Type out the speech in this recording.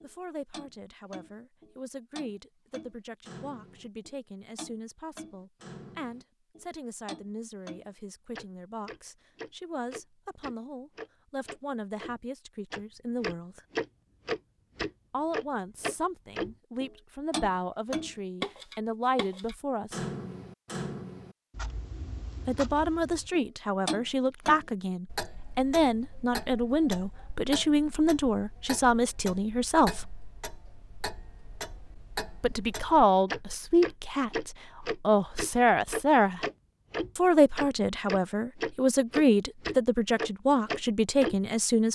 Before they parted, however, it was agreed that the projected walk should be taken as soon as possible, and, setting aside the misery of his quitting their box, she was, upon the whole, left one of the happiest creatures in the world. All at once, something leaped from the bough of a tree and alighted before us. At the bottom of the street, however, she looked back again, and then, not at a window, but issuing from the door, she saw Miss Tilney herself. But to be called a sweet cat! Oh, Sarah, Sarah! Before they parted, however, it was agreed that the projected walk should be taken as soon as